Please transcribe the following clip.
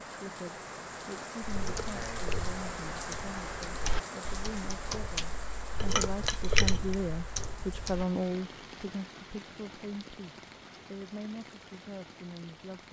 And the light of the chandelier, which fell on all, began to picture a faint heat, though it may not have deserved the name of love.